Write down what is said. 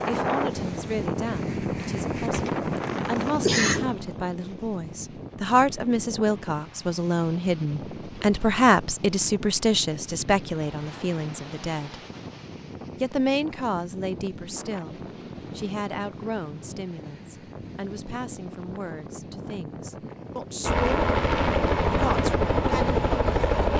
If Oniton is really damp, it is impossible, and must be inhabited by little boys. The heart of Mrs. Wilcox was alone hidden, and perhaps it is superstitious to speculate on the feelings of the dead. Yet the main cause lay deeper still. She had outgrown stimulants, and was passing from words to things. "Got sore? Can't talk, can you?